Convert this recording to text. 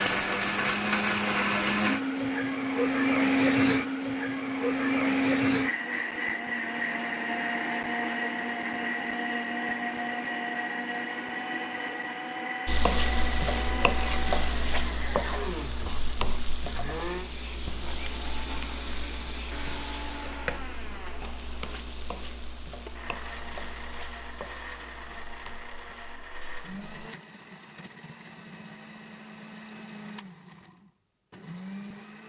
(no speech)